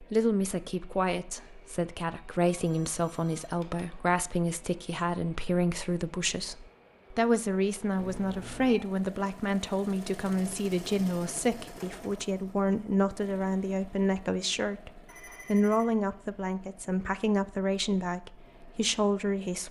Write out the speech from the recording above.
Little missa keep quiet, said Kadok, raising himself on his elbow, grasping a stick he had and peering through the bushes. That was the reason I was not afraid when the black man told me to come and see the djinn who was sick, which he had worn knotted around the open neck of his shirt. Then rolling up the blankets and packing up the ration bag, he shouldered his